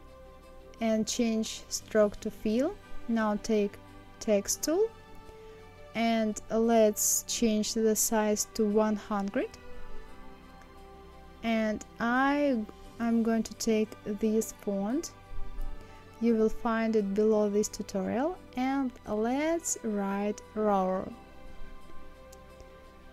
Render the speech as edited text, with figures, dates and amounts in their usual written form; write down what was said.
and change stroke to fill. Now take text tool and let's change the size to 100, and I'm going to take this font. You will find it below this tutorial, and let's write RAW.